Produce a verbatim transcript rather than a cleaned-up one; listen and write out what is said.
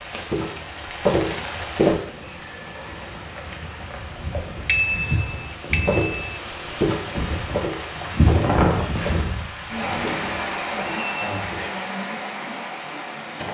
(no speech)